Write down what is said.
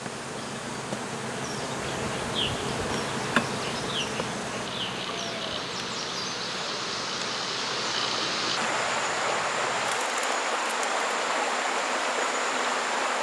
(no speech)